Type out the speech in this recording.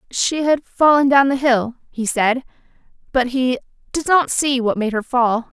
She had fallen down the hill, he said, but he did not see what made her fall.